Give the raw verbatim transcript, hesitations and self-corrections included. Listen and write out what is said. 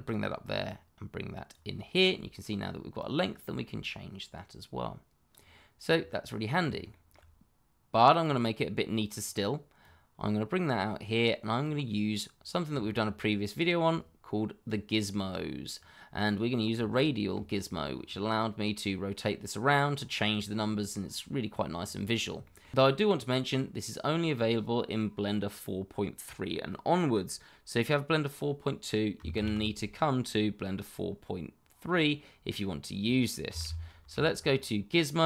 bring that up there and bring that in here. And you can see now that we've got a length, and we can change that as well. So that's really handy. But I'm going to make it a bit neater still. I'm going to bring that out here, and I'm going to use something that we've done a previous video on called the gizmos. And we're going to use a radial gizmo, which allowed me to rotate this around to change the numbers, and it's really quite nice and visual. Though I do want to mention, this is only available in Blender four point three and onwards. So if you have Blender four point two, you're going to need to come to Blender four point three if you want to use this. So let's go to Gizmo.